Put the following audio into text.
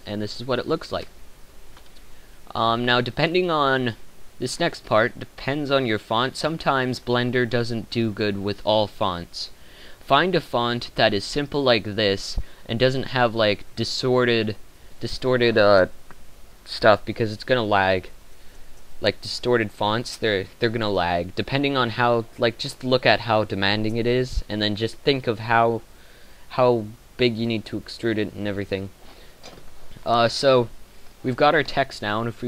and this is what it looks like. Now depending on this next part, depends on your font. Sometimes Blender doesn't do good with all fonts. Find a font that is simple like this and doesn't have like distorted stuff, because it's gonna lag. Like distorted fonts, they're gonna lag depending on how, like, just look at how demanding it is, and then just think of how big you need to extrude it and everything. So we've got our text now, and if we